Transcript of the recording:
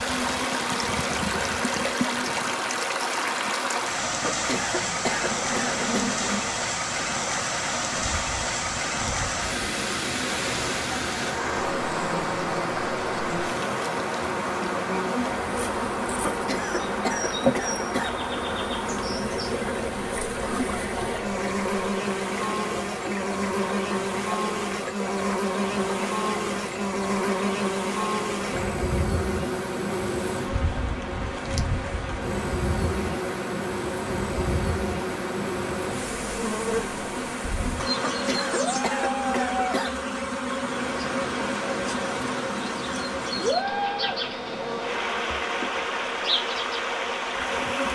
(no speech)